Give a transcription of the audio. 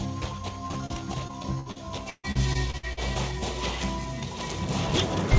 (no speech)